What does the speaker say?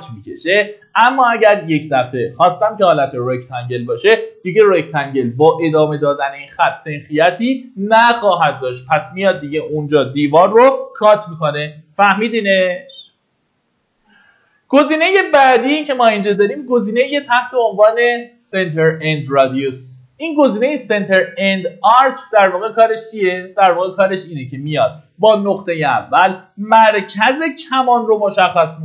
میکشه. اما اگر یک دفعه خواستم که حالت رکتانگل باشه، دیگه رکتانگل با ادامه دادن این خط سنخیتی نخواهد داشت، پس میاد دیگه اونجا دیوار رو کات میکنه. فهمیدینش؟ گزینه بعدی که ما اینجا داریم گزینه تحت عنوان Center End Radius. این گزینه Center End Arc در واقع کارش چیه؟ در واقع کارش اینه که میاد با نقطه اول مرکز کمان رو مشخص